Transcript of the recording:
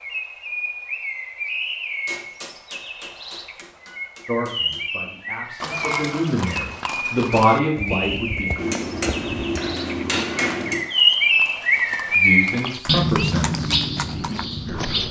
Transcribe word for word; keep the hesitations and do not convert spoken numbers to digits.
Darkened by the absence of the luminary, the body of light would be used in its proper sense, the spiritual